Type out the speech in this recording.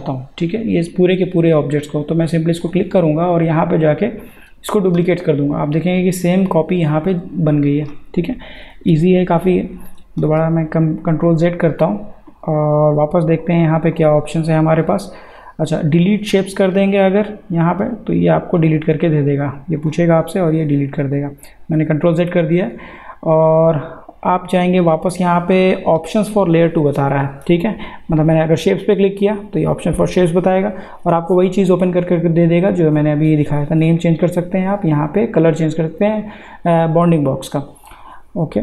हूँ, ठीक है, ये पूरे के पूरे ऑब्जेक्ट्स को। तो मैं सिंपली इसको क्लिक करूँगा और यहाँ पे जाके इसको डुप्लीकेट कर दूँगा। आप देखेंगे कि सेम कॉपी यहाँ पे बन गई है, ठीक है, ईजी है काफ़ी। दोबारा मैं कंट्रोल Z करता हूँ और वापस देखते हैं यहाँ पे क्या ऑप्शन है हमारे पास। अच्छा, डिलीट शेप्स कर देंगे अगर यहाँ पे, तो ये आपको डिलीट करके दे देगा, ये पूछेगा आपसे और ये डिलीट कर देगा। मैंने कंट्रोल Z कर दिया है और आप चाहेंगे वापस यहाँ पे ऑप्शंस फॉर लेयर 2 बता रहा है, ठीक है, मतलब मैंने अगर शेप्स पे क्लिक किया तो ये ऑप्शन फॉर शेप्स बताएगा और आपको वही चीज़ ओपन करके दे देगा जो मैंने अभी दिखाया था। नेम चेंज कर सकते हैं आप, यहाँ पे कलर चेंज कर सकते हैं बाउंडिंग बॉक्स का, ओके।